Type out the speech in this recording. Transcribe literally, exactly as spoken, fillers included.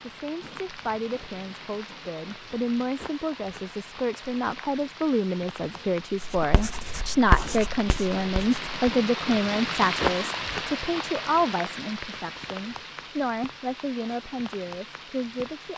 The same stiff bodied appearance holds good, but in more simple dresses the skirts were not quite as voluminous as heretofore. Wish not, fair countrywomen, like the declaimer in Sappho's, to paint you all vice and imperfection, nor, like the Eunopenderus, to exhibit you